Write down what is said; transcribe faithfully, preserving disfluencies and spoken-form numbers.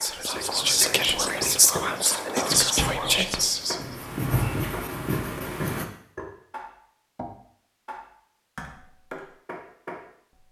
Just get ready to go out to the next joint chase.